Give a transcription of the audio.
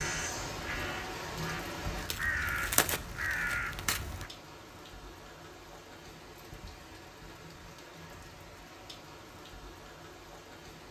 (no speech)